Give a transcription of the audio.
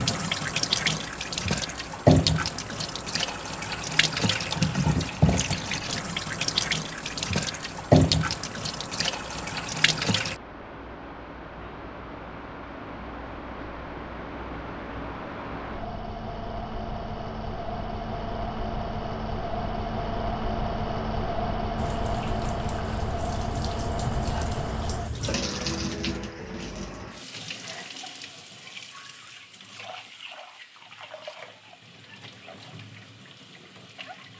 (no speech)